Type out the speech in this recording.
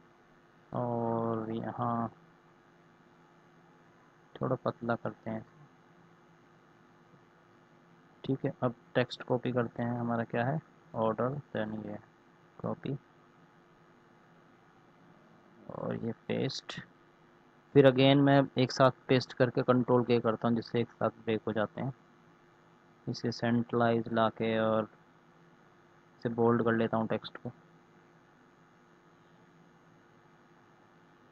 और यहाँ थोड़ा पतला करते हैं। ठीक है, अब टेक्स्ट कॉपी करते हैं। हमारा क्या है, ऑर्डर, देन ये कॉपी और ये पेस्ट। फिर अगेन मैं एक साथ पेस्ट करके कंट्रोल के करता हूँ, जिससे एक साथ ब्रेक हो जाते हैं। इसे सेंट्रलाइज ला के और इसे बोल्ड कर लेता हूँ टेक्स्ट को।